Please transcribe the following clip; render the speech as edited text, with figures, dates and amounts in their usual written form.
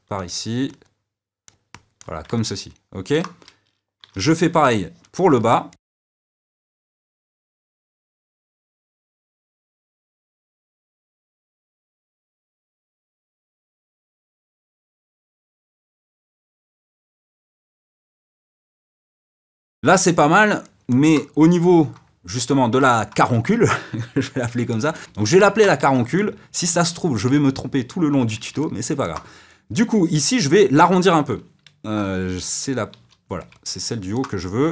par ici. Voilà, comme ceci. OK? Je fais pareil pour le bas. Là, c'est pas mal, mais au niveau justement de la caroncule, je vais l'appeler comme ça. Donc je vais l'appeler la caroncule. Si ça se trouve, je vais me tromper tout le long du tuto, mais c'est pas grave. Du coup, ici, je vais l'arrondir un peu. Voilà, c'est celle du haut que je veux.